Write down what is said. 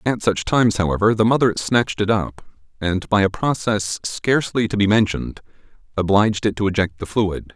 At such times, however, the mother snatched it up, and by a process scarcely to be mentioned, obliged it to eject the fluid.